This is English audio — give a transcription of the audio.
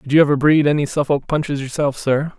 Did you ever breed any Suffolk punches yourself, sir?